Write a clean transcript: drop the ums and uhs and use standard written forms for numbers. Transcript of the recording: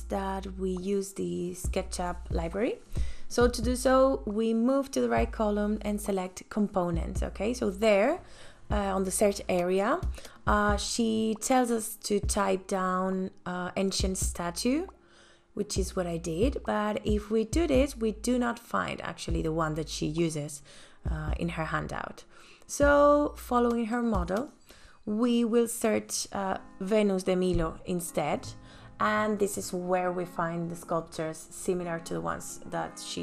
that we use the SketchUp library. So to do so, we move to the right column and select components, okay? So there, on the search area, she tells us to type down ancient statue, which is what I did. But if we do this, we do not find actually the one that she uses in her handout. So following her model, we will search Venus de Milo instead. And this is where we find the sculptures similar to the ones that she